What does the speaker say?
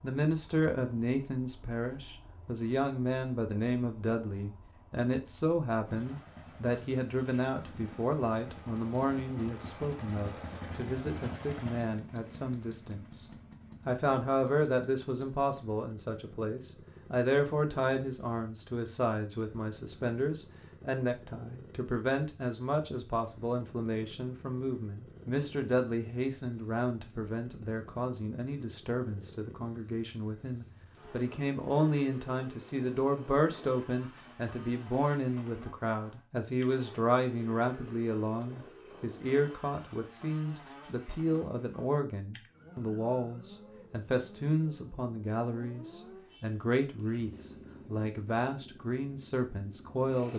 The minister of Nathan's parish was a young man by the name of Dudley, and it so happened that he had driven out before light on the morning we have spoken of to visit a sick man at some distance. I found, however, that this was impossible in such a place. I therefore tied his arms to his sides with my suspenders and necktie, to prevent as much as possible inflammation from movement. Mr. Dudley hastened round to prevent their causing any disturbance to the congregation within, but he came only in time to see the door burst open and to be borne in with the crowd. As he was driving rapidly along, his ear caught what seemed the peal of an organ on the walls, and festoons upon the galleries, and great wreaths like vast green serpents coiled